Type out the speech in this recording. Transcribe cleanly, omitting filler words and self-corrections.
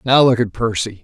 Now look at Percy.